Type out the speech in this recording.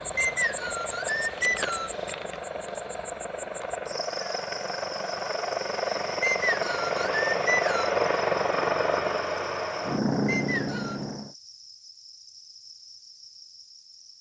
(no speech)